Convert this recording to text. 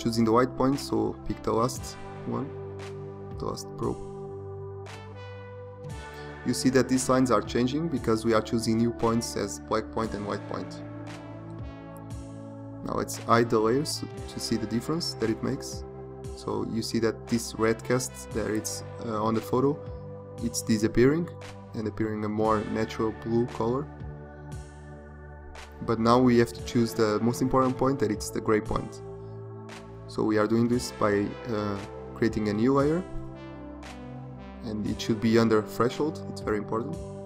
choosing the white point, so pick the last one, the last probe. You see that these lines are changing because we are choosing new points as black point and white point. Now let's hide the layers to see the difference that it makes. So you see that this red cast that it's on the photo, it's disappearing and appearing a more natural blue color. But now we have to choose the most important point, that it's the gray point. So we are doing this by creating a new layer, and it should be under threshold, it's very important.